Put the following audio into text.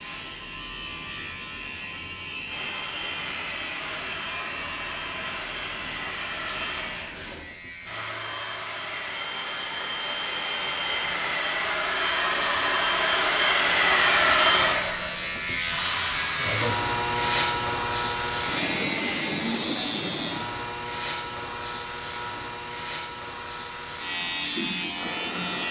(no speech)